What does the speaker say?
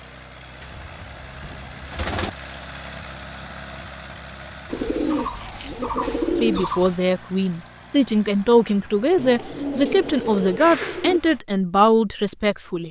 Before their queen. Sitting and talking together, the captain of the guards entered and bowed respectfully.